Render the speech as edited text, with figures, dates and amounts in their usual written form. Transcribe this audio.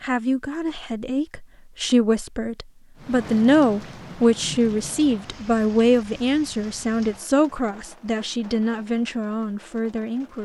"Have you got a headache?" she whispered. But the no, which she received by way of answer, sounded so cross that she did not venture on further inquiry.